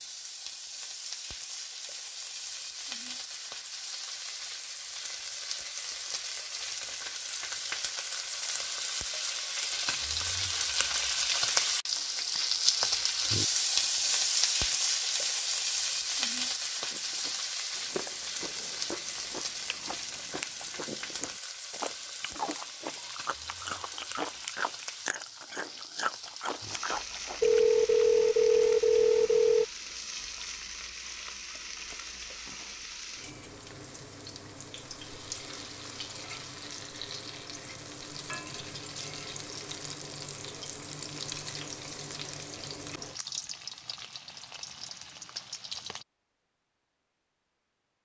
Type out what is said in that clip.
(no speech)